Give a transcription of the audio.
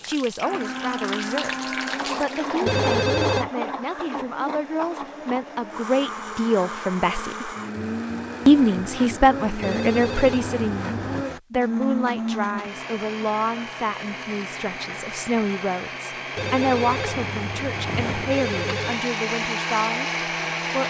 She was always rather reserved, but the things from her that meant nothing from other girls meant a great deal from Bessy. Evenings he spent with her in her pretty sitting room, their moonlight drives over long satin smooth stretches of snowy roads, and their walks home from church and prayer meeting under the winter stars, were